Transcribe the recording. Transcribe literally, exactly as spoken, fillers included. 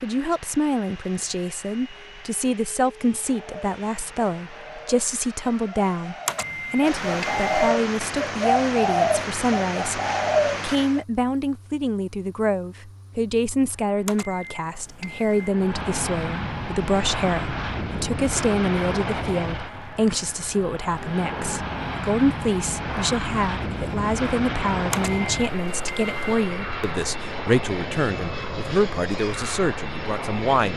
Could you help smiling, Prince Jason, to see the self-conceit of that last fellow, just as he tumbled down? An antelope that probably mistook the yellow radiance for sunrise came bounding fleetingly through the grove, so Jason scattered them broadcast and harried them into the soil with a brush harrow, and took his stand on the edge of the field, anxious to see what would happen next. The golden fleece you shall have if it lies within the power of my enchantments to get it for you. Of this, Rachel returned, and with her party there was a search, and he brought some wine.